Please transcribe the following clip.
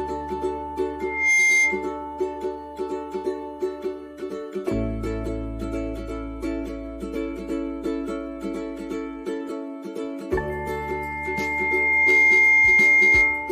(no speech)